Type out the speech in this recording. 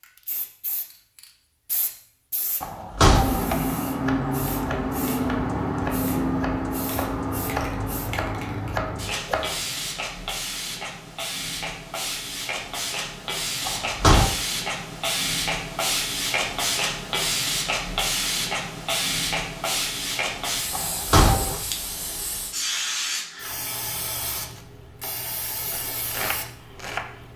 (no speech)